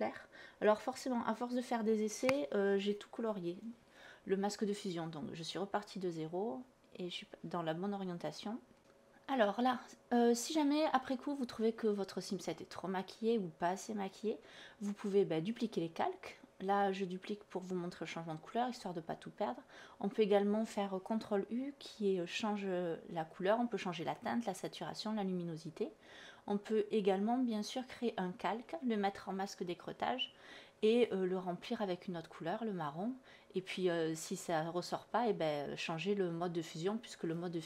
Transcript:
terre. Alors forcément, à force de faire des essais, j'ai tout colorié. Le masque de fusion, donc je suis repartie de 0 et je suis dans la bonne orientation. Alors là, si jamais après coup vous trouvez que votre Simset est trop maquillé ou pas assez maquillé, vous pouvez dupliquer les calques. Là, je duplique pour vous montrer le changement de couleur, histoire de ne pas tout perdre. On peut également faire CTRL U qui change la couleur. On peut changer la teinte, la saturation, la luminosité. On peut également, bien sûr, créer un calque, le mettre en masque d'écreutage et le remplir avec une autre couleur, le marron. Et puis, si ça ne ressort pas, changer le mode de fusion, puisque le mode de